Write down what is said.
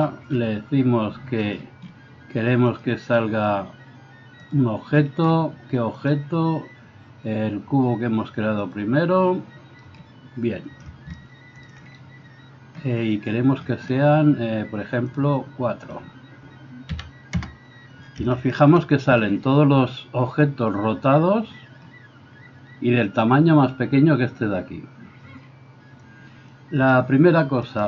le decimos que queremos que salga un objeto. ¿Qué objeto? El cubo que hemos creado primero. Bien. Y queremos que sean, por ejemplo, 4. Y nos fijamos que salen todos los objetos rotados y del tamaño más pequeño que este de aquí. La primera cosa